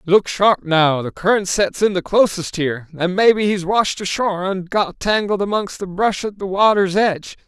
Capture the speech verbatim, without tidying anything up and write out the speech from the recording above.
Look sharp now, the current sets in the closest here, and maybe he's washed ashore and got tangled amongst the brush at the water's edge.